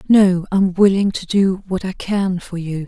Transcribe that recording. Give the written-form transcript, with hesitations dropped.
No, I'm willing to do what I can for you.